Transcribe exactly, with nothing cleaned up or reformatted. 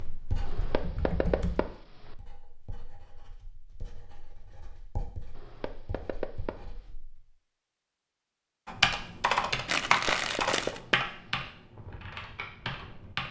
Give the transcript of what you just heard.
(no speech)